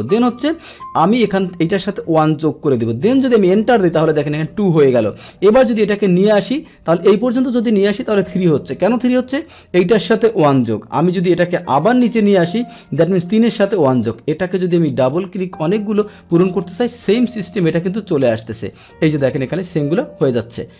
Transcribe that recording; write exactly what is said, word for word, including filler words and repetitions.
দেন হচ্ছে আমি এখান এইটার সাথে ওয়ান যোগ করে দেবো। দেন যদি আমি এন্টার দিই তাহলে দেখেন এখানে টু হয়ে গেল। এবার যদি এটাকে নিয়ে আসি তাহলে এই পর্যন্ত যদি নিয়ে আসি তাহলে থ্রি হচ্ছে। কেন থ্রি হচ্ছে? এইটার সাথে ওয়ান যোগ। আমি যদি এটাকে আবার নিচে নিয়ে আসি দ্যাট মিনস তিনের সাথে ওয়ান যোগ। এটাকে যদি আমি ডাবল ক্লিক অনেকগুলো পূরণ করতে চাই সেম সিস্টেম এটা কিন্তু চলে আসতেছে। এই যে দেখেন এখানে সেমগুলো হয়ে যাচ্ছে।